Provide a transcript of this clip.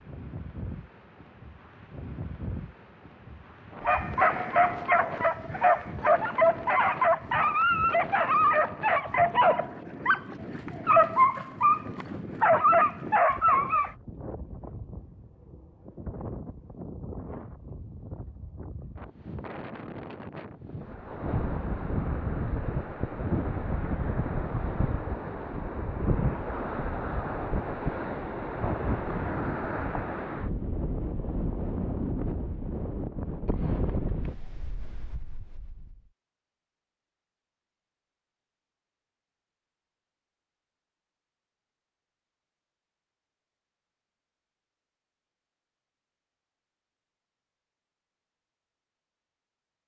(no speech)